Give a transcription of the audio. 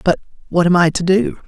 But what am I to do?